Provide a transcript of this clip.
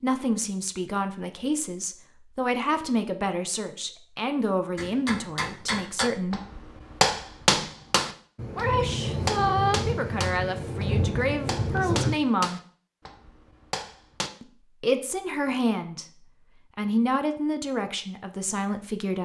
Nothing seems to be gone from the cases, though I'd have to make a better search and go over the inventory to make certain. Where's the paper cutter I left for you to grave Pearl's name on? It's in her hand. And he nodded in the direction of the silent figure